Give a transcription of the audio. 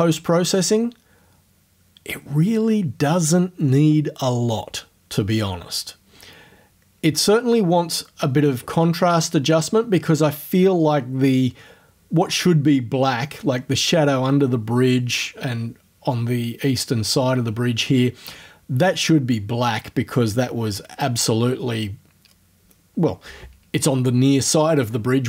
post-processing, it really doesn't need a lot, to be honest. It certainly wants a bit of contrast adjustment because I feel like what should be black, like the shadow under the bridge and on the eastern side of the bridge here, that should be black because that was absolutely, well, it's on the near side of the bridge